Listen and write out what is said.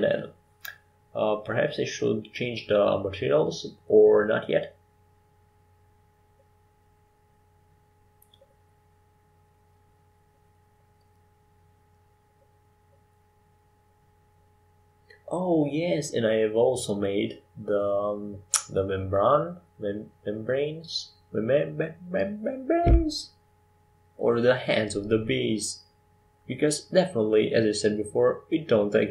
Then perhaps I should change the materials or not yet. Oh yes, and I have also made the membranes or the hands of the bees, because definitely, as I said before, we don't